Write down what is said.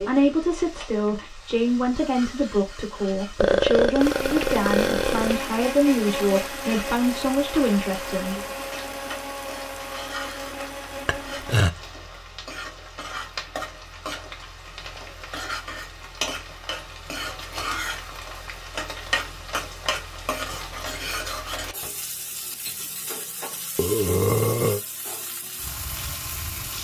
Unable to sit still, Jane went again to the brook to call, but the children, with Dan, had climbed higher than usual and had found so much to interest them.